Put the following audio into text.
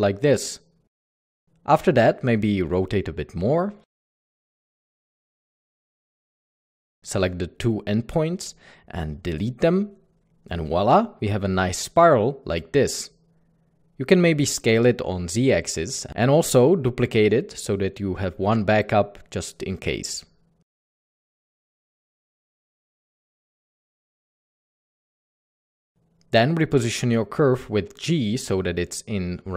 like this. After that, maybe rotate a bit more. Select the 2 endpoints and delete them. And voila, we have a nice spiral like this. You can maybe scale it on Z-axis and also duplicate it so that you have one backup just in case. Then reposition your curve with G so that it's in